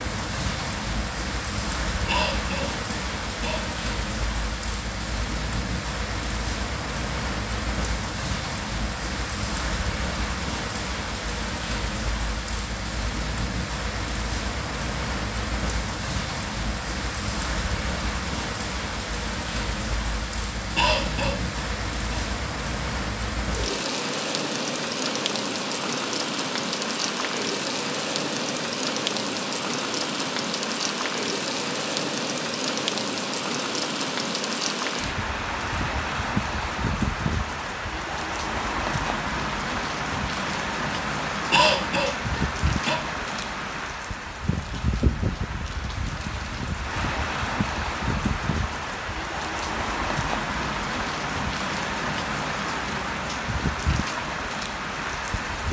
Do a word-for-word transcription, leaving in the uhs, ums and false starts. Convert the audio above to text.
(no speech)